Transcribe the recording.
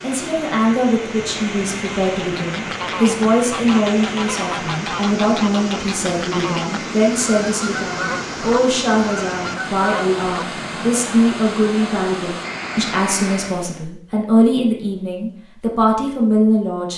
Considering the anger with which he was prepared to begin, his voice involuntarily softened, and without knowing what he said, he began, then said to Sultan, "O Shahrazad, by Allah, this be a goodly paradise," as soon as possible. And early in the evening, the party from Milner Lodge